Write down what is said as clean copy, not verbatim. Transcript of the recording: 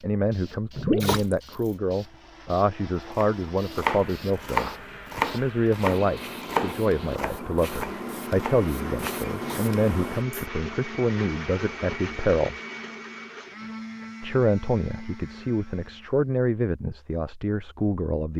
Any man who comes between me and that cruel girl, she's as hard as one of her father's millstones. The misery of my life, the joy of my life, to love her. I tell you, youngster, any man who comes between Crystal and me does it at his peril. Chira Antonia, he could see with an extraordinary vividness the austere schoolgirl of the